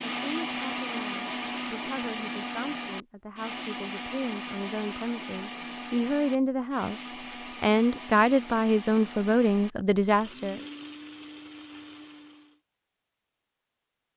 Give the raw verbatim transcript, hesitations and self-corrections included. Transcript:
In his passing out, recovered his astonishment at the housekeeper's appearance on his own premises, he hurried into the house, and, guided by his own forebodings of the disaster